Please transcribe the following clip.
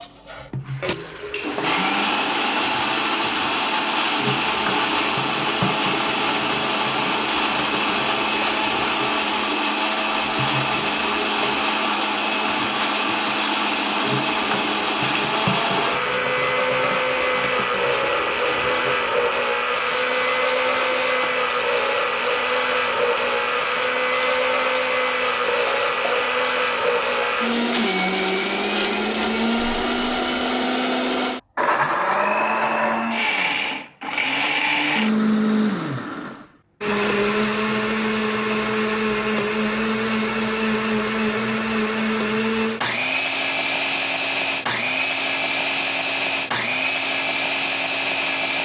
(no speech)